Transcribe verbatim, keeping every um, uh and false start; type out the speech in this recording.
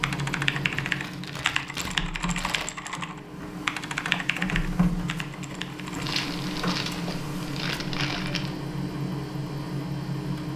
(no speech)